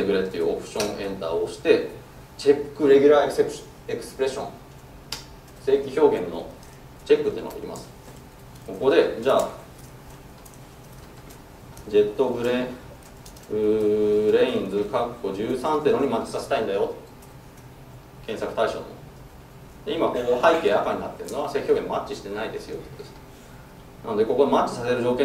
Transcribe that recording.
レギュラーっていうオプションエンターを押して、チェックレギュラーエクスプレッション、正規表現のチェックっていうのがいります。ここでじゃあジェットブレインズ13ってのにマッチさせたいんだよ、検索対象の。で今ここ背景赤になってるのは正規表現マッチしてないですよってことです。なのでここマッチさせる条件